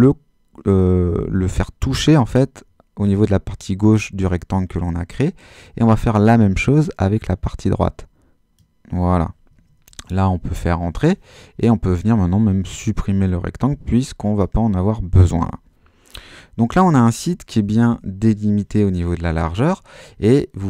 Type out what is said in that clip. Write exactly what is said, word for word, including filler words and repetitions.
le, euh, le faire toucher en fait au niveau de la partie gauche du rectangle que l'on a créé. Et on va faire la même chose avec la partie droite. Voilà. Là, on peut faire entrer et on peut venir maintenant même supprimer le rectangle puisqu'on ne va pas en avoir besoin. Donc là, on a un site qui est bien délimité au niveau de la largeur et vous